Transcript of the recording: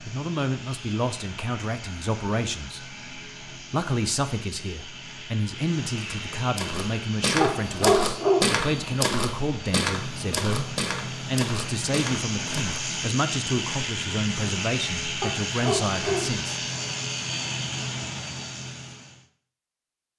but not a moment must be lost in counteracting his operations. Luckily Suffolk is here, and his enmity to the Cardinal will make him a sure friend to us. The pledge cannot be recalled, Danville, said Herne, and it is to save you from the king, as much as to accomplish his own preservation, that your grandsire consents.